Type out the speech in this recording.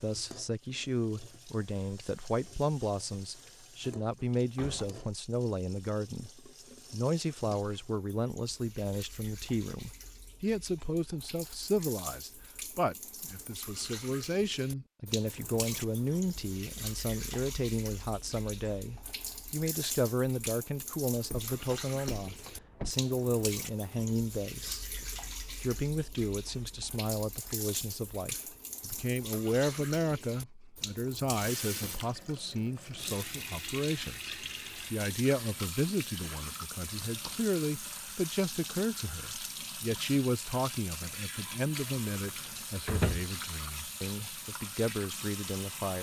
Thus, Sekishu ordained that white plum blossoms should not be made use of when snow lay in the garden. Noisy flowers were relentlessly banished from the tea room. He had supposed himself civilized, but if this was civilization... Again, if you go into a noon tea on some irritatingly hot summer day, you may discover in the darkened coolness of the Tokano-ma a single lily in a hanging vase. Dripping with dew, it seems to smile at the foolishness of life. He became aware of America under his eyes as a possible scene for social operations. The idea of a visit to the wonderful country had clearly but just occurred to her, yet she was talking of it at the end of a minute as her favorite dream. That the Gebbers greeted in the fire.